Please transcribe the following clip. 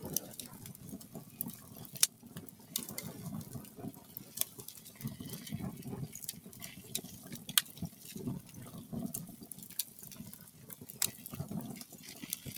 (no speech)